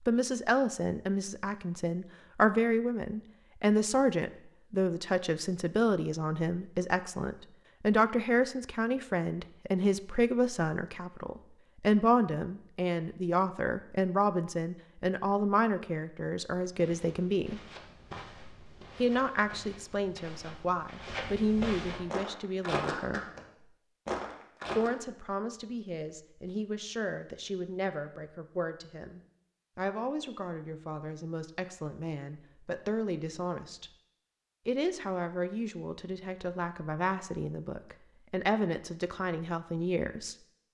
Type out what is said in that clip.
But Mrs. Ellison and Mrs. Atkinson are very women, and the sergeant, though the touch of sensibility is on him, is excellent, and Dr. Harrison's county friend and his prig of a son are capital, and Bondum, and the author, and Robinson, and all the minor characters are as good as they can be. He had not actually explained to himself why, but he knew that he wished to be alone with her. Florence had promised to be his, and he was sure that she would never break her word to him. I have always regarded your father as a most excellent man, but thoroughly dishonest. It is, however, usual to detect a lack of vivacity in the book, and evidence of declining health in years.